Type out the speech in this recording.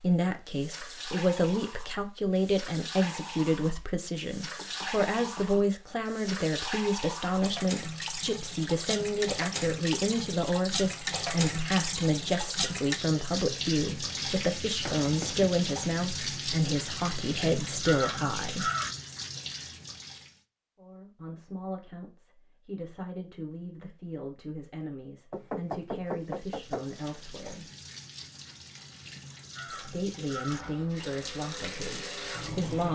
In that case, it was a leap calculated and executed with precision, for as the boys clamored their pleased astonishment, Gypsy descended accurately into the orifice and passed majestically from public view, with the fishbone still in his mouth and his haughty head still high. For, on small accounts, he decided to leave the field to his enemies and to carry the fishbone elsewhere. Stately and dangerous walk of his long